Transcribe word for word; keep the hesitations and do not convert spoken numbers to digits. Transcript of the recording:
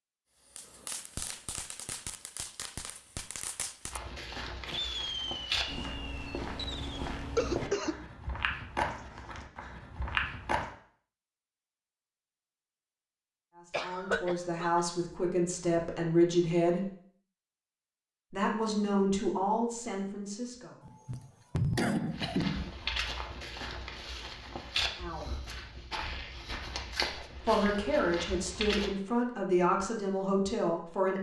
On towards the house with quickened step and rigid head. That was known to all San Francisco. Hour. For her carriage had stood in front of the Occidental Hotel for an